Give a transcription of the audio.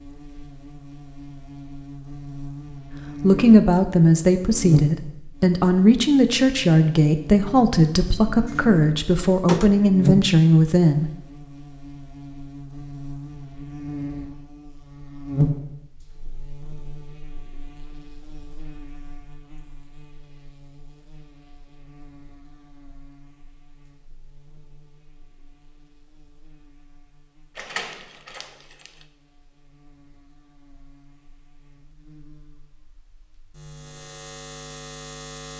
Looking about them as they proceeded, and on reaching the churchyard gate they halted to pluck up courage before opening and venturing within.